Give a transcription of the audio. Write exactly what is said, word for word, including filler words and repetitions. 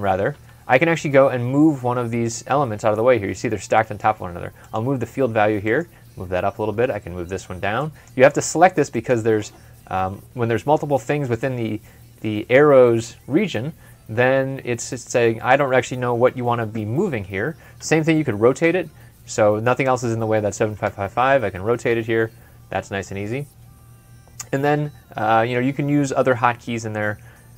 rather, I can actually go and move one of these elements out of the way here. You see they're stacked on top of one another. I'll move the field value here, move that up a little bit. I can move this one down. You have to select this because there's um, when there's multiple things within the, the arrows region, then it's, it's saying, I don't actually know what you want to be moving here. Same thing, you could rotate it. So nothing else is in the way of that seven five five five. I can rotate it here. That's nice and easy. And then uh, you know, you can use other hotkeys in there